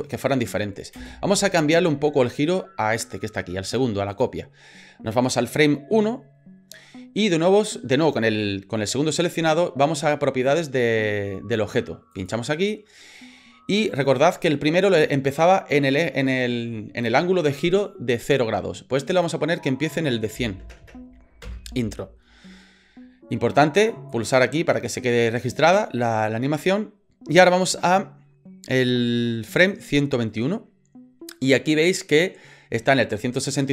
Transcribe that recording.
que fueran diferentes. Vamos a cambiarle un poco el giro a este que está aquí, al segundo, a la copia. Nos vamos al frame 1 y de nuevo con el segundo seleccionado vamos a propiedades del objeto. Pinchamos aquí y recordad que el primero empezaba en el ángulo de giro de 0 grados. Pues este le vamos a poner que empiece en el de 100. Intro. Importante, pulsar aquí para que se quede registrada la animación. Y ahora vamos a el frame 121. Y aquí veis que está en el 360